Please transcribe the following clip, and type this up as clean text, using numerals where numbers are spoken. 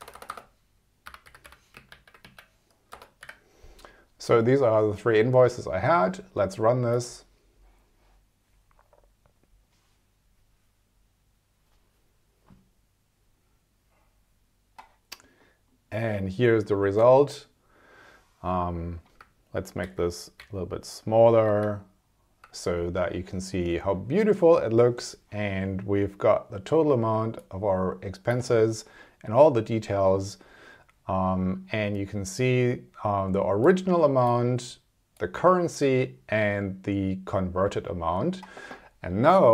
So these are the 3 invoices I had. Let's run this. And here's the result. Let's make this a little bit smaller so that you can see how beautiful it looks. And we've got the total amount of our expenses and all the details. And you can see the original amount, the currency, and the converted amount. And now